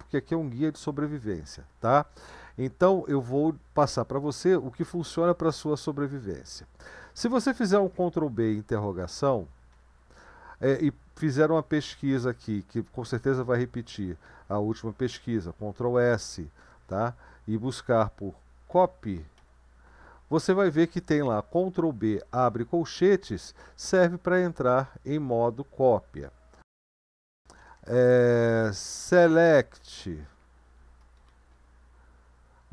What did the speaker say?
porque aqui é um guia de sobrevivência, tá? Então eu vou passar para você o que funciona para a sua sobrevivência. Se você fizer um Ctrl+B interrogação e fizer uma pesquisa aqui, que com certeza vai repetir a última pesquisa, Ctrl+S, tá? E buscar por copy, você vai ver que tem lá Ctrl+B, abre colchetes, serve para entrar em modo cópia. Select.